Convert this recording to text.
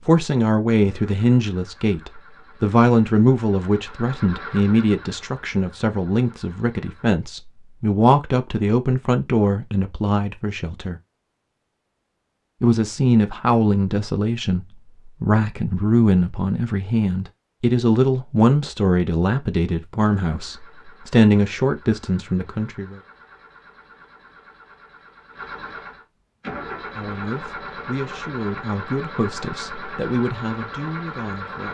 forcing our way through the hingeless gate, the violent removal of which threatened the immediate destruction of several lengths of rickety fence, we walked up to the open front door and applied for shelter. It was a scene of howling desolation, wrack and ruin upon every hand. It is a little one-story dilapidated farmhouse, standing a short distance from the country road. Our mirth reassured our good hostess that we would have a due regard for